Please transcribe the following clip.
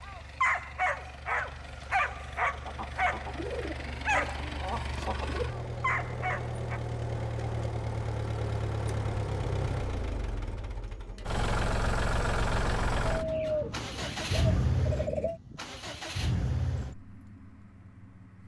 (no speech)